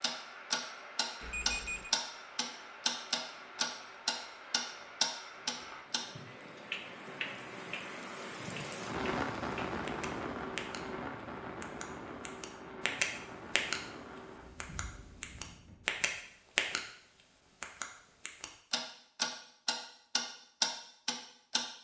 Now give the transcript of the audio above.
(no speech)